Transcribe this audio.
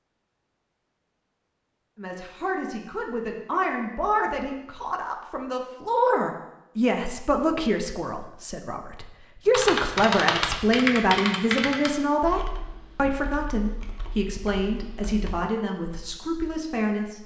as hard as he could with an iron bar that he caught up from the floor. "Yes, but look here, Squirrel," said Robert, "you're so clever at explaining about invisibleness and all that, I'd forgotten," he explained, as he divided them with scrupulous fairness.